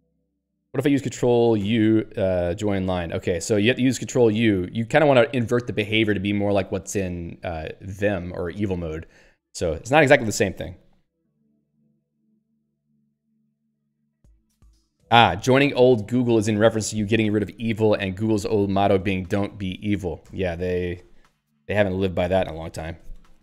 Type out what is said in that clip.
What if I use Control U, join line? Okay, so you have to use Control U. You kind of want to invert the behavior to be more like what's in Vim or evil mode. So it's not exactly the same thing. Joining old Google is in reference to you getting rid of evil and Google's old motto being don't be evil. Yeah, they haven't lived by that in a long time.